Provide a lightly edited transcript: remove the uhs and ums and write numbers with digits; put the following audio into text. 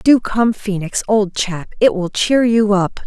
Do come, Phoenix, old chap. It will cheer you up.